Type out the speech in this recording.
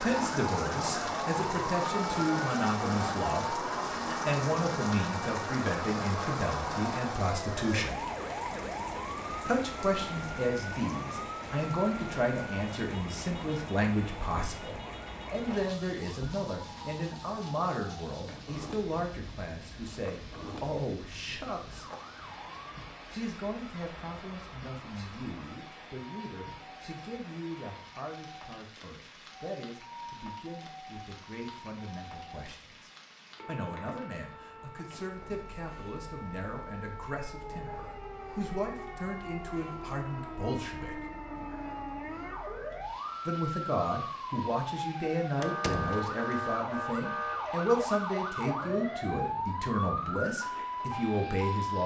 Hence divorce as a protection to monogamous love and one of the means of preventing infidelity and prostitution. Such questions as these I am going to try to answer in the simplest language possible. And then there is another, and in our modern world, a still larger class who say, "Oh, shucks." She is going to have confidence enough in you, the reader, to give you the hardest part first. That is, to begin with the great fundamental questions. I know another man, a conservative capitalist of narrow and aggressive temper, whose wife turned into an ardent Bolshevik. But with a God who watches you day and night and knows every thought you think, and will someday take you to eternal bliss if you obey his law.